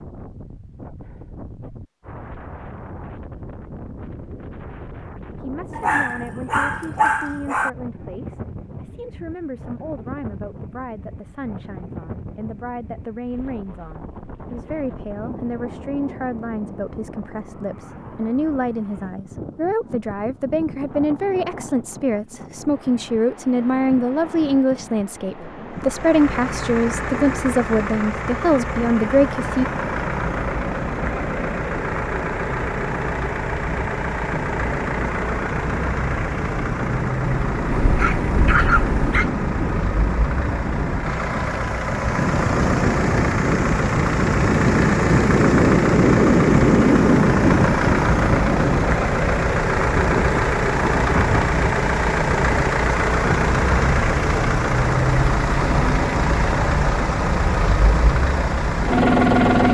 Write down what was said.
He must have known it when he was singing in Portland Place. I seem to remember some old rhyme about the bride that the sun shines on, and the bride that the rain rains on. He was very pale, and there were strange hard lines about his compressed lips, and a new light in his eyes. Throughout the drive, the banker had been in very excellent spirits, smoking cheroots and admiring the lovely English landscape. The spreading pastures, the glimpses of woodland, the hills beyond the grey cathedral.